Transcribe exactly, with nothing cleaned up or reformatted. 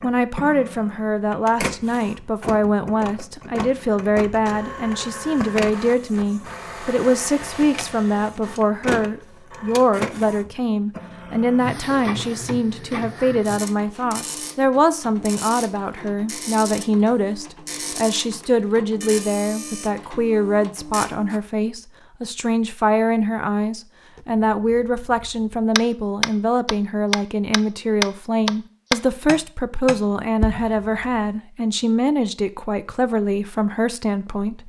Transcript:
When I parted from her that last night before I went west, I did feel very bad, and she seemed very dear to me. But it was six weeks from that before her, your letter came, and in that time she seemed to have faded out of my thoughts. There was something odd about her, now that he noticed, as she stood rigidly there with that queer red spot on her face, a strange fire in her eyes, and that weird reflection from the maple enveloping her like an immaterial flame. It was the first proposal Anna had ever had, and she managed it quite cleverly from her standpoint.